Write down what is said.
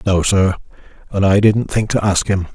No, sir, and I didn't think to ask him.